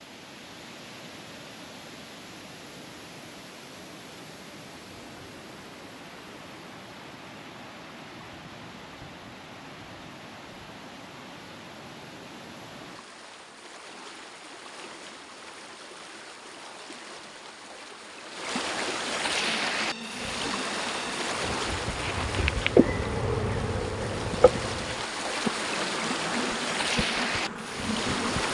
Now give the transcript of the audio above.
(no speech)